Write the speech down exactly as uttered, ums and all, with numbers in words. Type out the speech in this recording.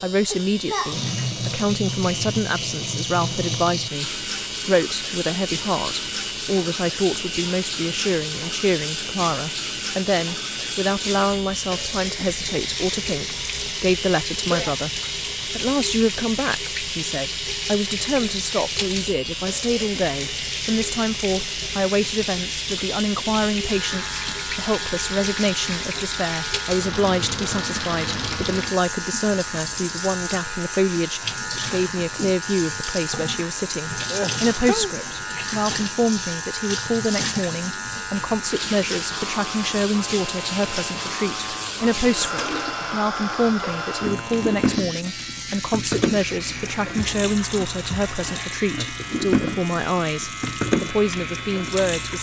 I wrote immediately, accounting for my sudden absence as Ralph had advised me, wrote, with a heavy heart, all that I thought would be most reassuring and cheering to Clara; and then, without allowing myself time to hesitate or to think, gave the letter to my brother. "At last you have come back," he said. "I was determined to stop till you did, if I stayed all day." From this time forth, I awaited events with the uninquiring patience, the helpless resignation of despair. I was obliged to be satisfied with the little I could discern of her through the one gap in the foliage which gave me a clear view of the place where she was sitting. In a postscript, Ralph informed me that he would call the next morning, and concert measures for tracking Sherwin's daughter to her present retreat. In a postscript, Ralph informed me that he would call the next morning, and concert measures for tracking Sherwin's daughter to her present retreat, still before my eyes. The poison of the fiend's words was